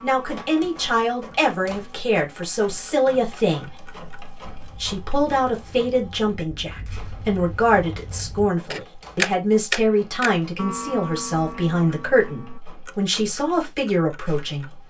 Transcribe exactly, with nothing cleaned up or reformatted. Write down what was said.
Now could any child ever have cared for so silly a thing? She pulled out a faded jumping jack and regarded it scornfully. Had Miss Terry time to conceal herself behind the curtain when she saw a figure approaching